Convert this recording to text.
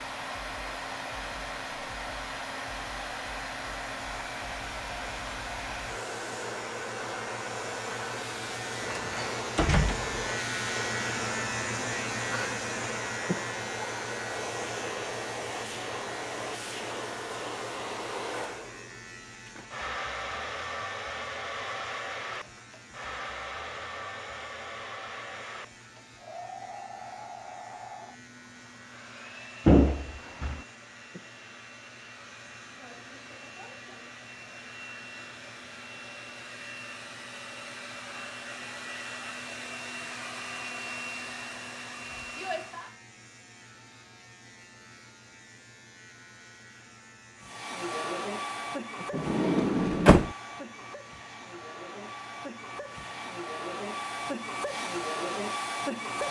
(no speech)